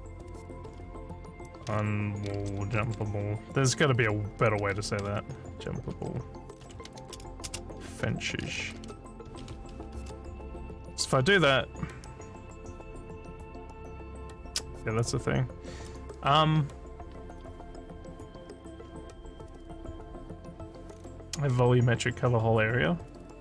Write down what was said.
Unwall, jumpable. There's got to be a better way to say that. Jumpable. Fences. So if I do that... Yeah, that's the thing. A volumetric cover whole area.